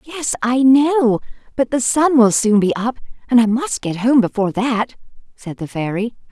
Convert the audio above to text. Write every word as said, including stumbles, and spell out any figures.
Yes, I know, but the sun will soon be up, and I must get home before that," said the fairy.